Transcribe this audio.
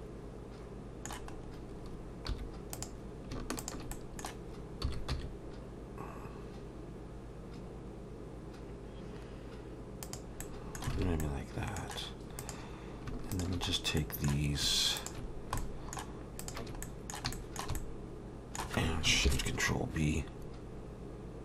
Maybe like that. And then just take these and Shift Control B.